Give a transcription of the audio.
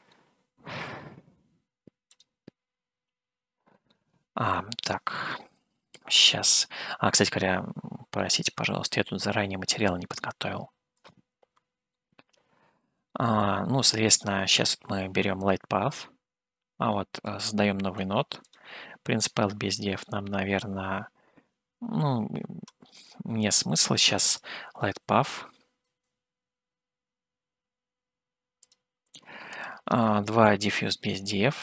Так, сейчас. Кстати говоря, простите, пожалуйста, я тут заранее материал не подготовил. Ну, соответственно, сейчас мы берем LightPath, создаем новый нод. Principal BSDF нам, наверное, нет смысла сейчас. LightPath. 2 Diffuse BSDF.